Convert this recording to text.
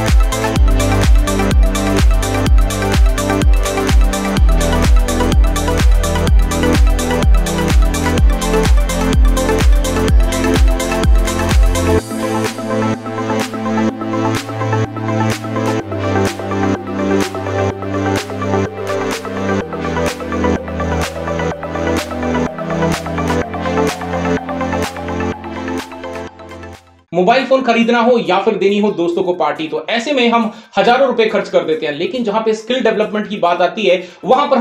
mobile phone खरीदना हो या फिर देनी हो दोस्तों को पार्टी, तो ऐसे में हम हजारों रुपए खर्च कर देते हैं, लेकिन जहां पे स्किल डेवलपमेंट की बात आती है वहां पर